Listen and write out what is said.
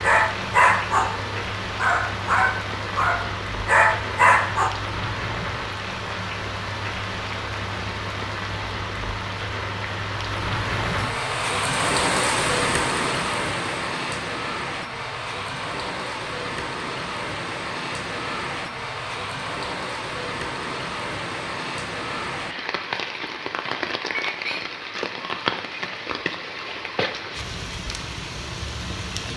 (no speech)